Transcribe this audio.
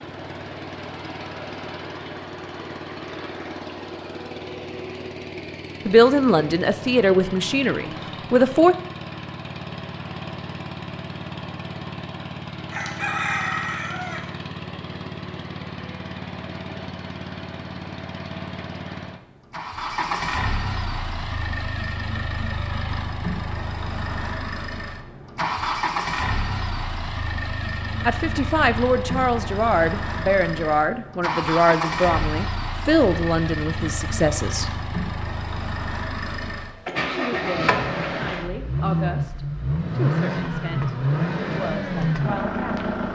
To build in London a theatre with machinery, with a fourth At 55, Lord Charles Gerard, Baron Gerard, one of the Gerards of Bromley, filled London with his successes. She was gay, kindly, august, to a certain extent. It was, that is, while a Catholic.